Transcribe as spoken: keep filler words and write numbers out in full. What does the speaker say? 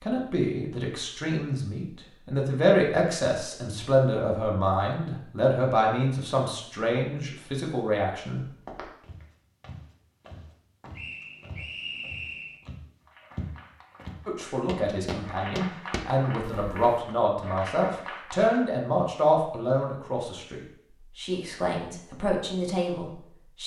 Can it be that extremes meet, and that the very excess and splendor of her mind led her by means of some strange physical reaction? Approached look at his companion, and with an abrupt nod to myself, turned and marched off alone across the street. She exclaimed, approaching the table.